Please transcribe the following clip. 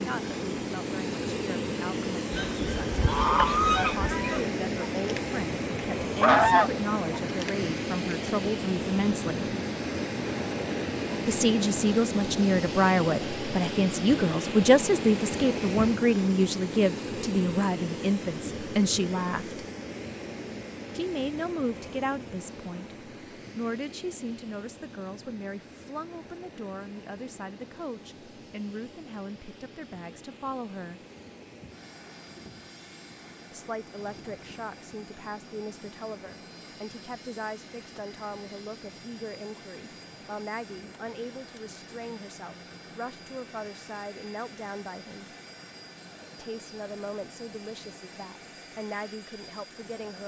Not that we felt very much fear of the outcome of the exercise, however. The possibility that her old friend kept any secret knowledge of the raid from her troubled Ruth immensely. "The sagey seagull's much nearer to Briarwood, but I fancy you girls would just as lief escape the warm greeting we usually give to the arriving infants," and she laughed. She made no move to get out at this point, nor did she seem to notice the girls when Mary flung open the door on the other side of the coach, and Ruth and Helen picked up their bags to follow her. A slight electric shock seemed to pass through Mr. Tulliver, and he kept his eyes fixed on Tom with a look of eager inquiry, while Maggie, unable to restrain herself, rushed to her father's side and knelt down by him. Taste another moment so delicious as that, and Maggie couldn't help forgetting her